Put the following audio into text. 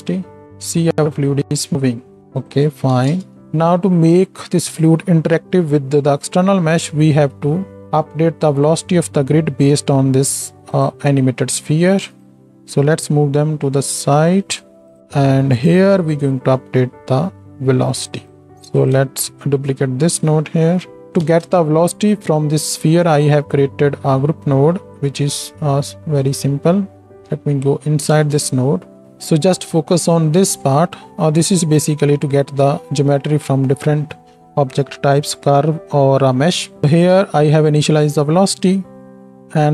See, our fluid is moving. Okay, fine. Now to make this fluid interactive with the external mesh, we have to update the velocity of the grid based on this animated sphere. So let's move them to the side, and here we're going to update the velocity. So let's duplicate this node here. To get the velocity from this sphere, I have created a group node, which is very simple. Let me go inside this node. So just focus on this part. This is basically to get the geometry from different object types, curve or a mesh. Here I have initialized the velocity, and